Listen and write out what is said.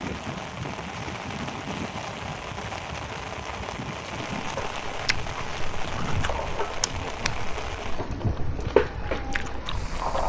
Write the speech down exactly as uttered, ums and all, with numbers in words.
(no speech)